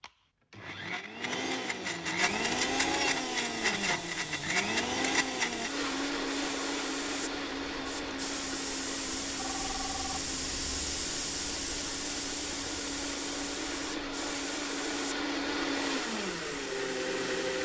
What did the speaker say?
(no speech)